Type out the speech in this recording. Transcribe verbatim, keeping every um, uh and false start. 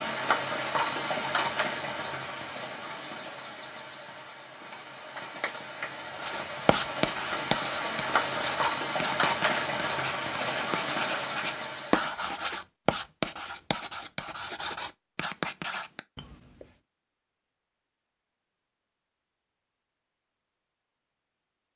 (no speech)